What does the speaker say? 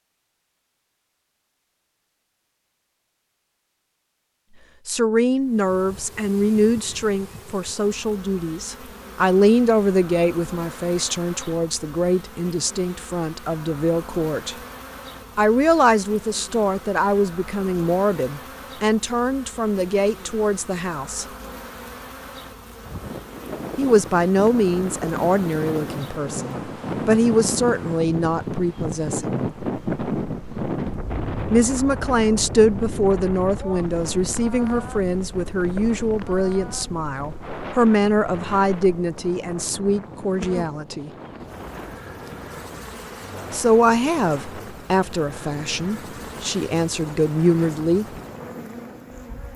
serene nerves, and renewed strength for social duties. I leaned over the gate with my face turned towards the great indistinct front of Deville Court. I realized with a start that I was becoming morbid, and turned from the gate towards the house. He was by no means an ordinary-looking person, but he was certainly not prepossessing. Mrs. McLean stood before the north windows, receiving her friends with her usual brilliant smile, her manner of high dignity and sweet cordiality. "So I have, after a fashion," she answered good-humoredly.